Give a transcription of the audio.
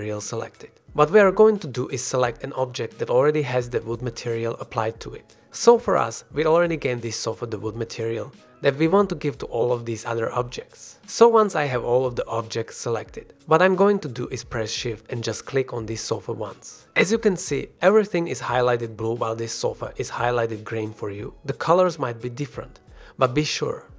material selected. What we are going to do is select an object that already has the wood material applied to it. So for us, we already gained this sofa, the wood material, that we want to give to all of these other objects. So once I have all of the objects selected, what I'm going to do is press Shift and just click on this sofa once. As you can see, everything is highlighted blue while this sofa is highlighted green for you. The colors might be different, but be sure